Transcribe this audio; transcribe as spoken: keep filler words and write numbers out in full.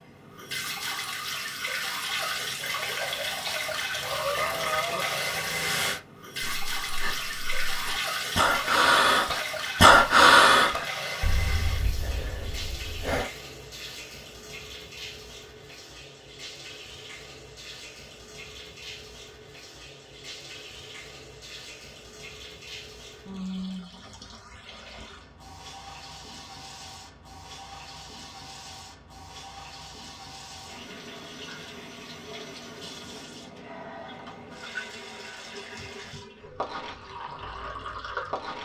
(no speech)